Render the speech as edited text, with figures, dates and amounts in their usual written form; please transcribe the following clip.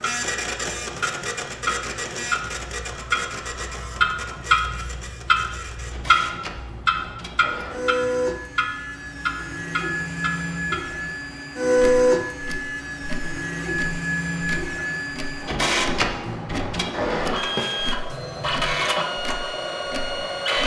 (no speech)